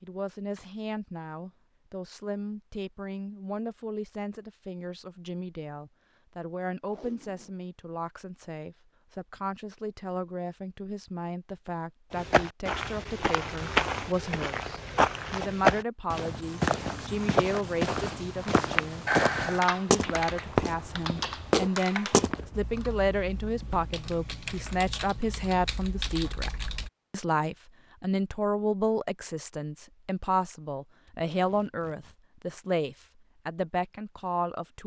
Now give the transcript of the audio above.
It was in his hand now, those slim, tapering, wonderfully sensitive fingers of Jimmie Dale that were an open sesame to locks and safe, subconsciously telegraphing to his mind the fact that the texture of the paper was hers. With a muttered apology, Jimmie Dale raised the seat of his chair, allowing his letter to pass him, and then, slipping the letter into his pocketbook, he snatched up his hat from the seat rack. His life, an intolerable existence, impossible, a hell on earth, the slave, at the beck and call of two